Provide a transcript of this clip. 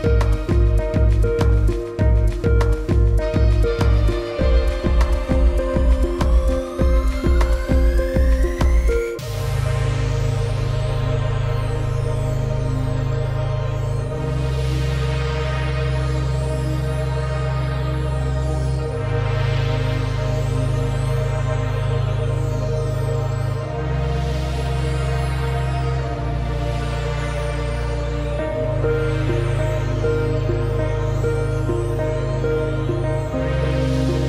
(no speech)